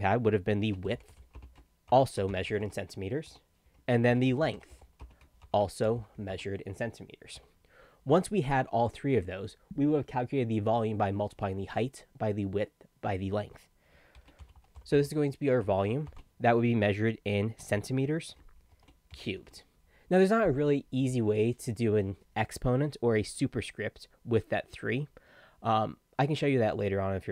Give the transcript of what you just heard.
had would have been the width, also measured in centimeters, and then the length, also measured in centimeters. Once we had all three of those, we would have calculated the volume by multiplying the height by the width by the length. So this is going to be our volume. That would be measured in centimeters cubed. Now there's not a really easy way to do an exponent or a superscript with that 3. I can show you that later on if you're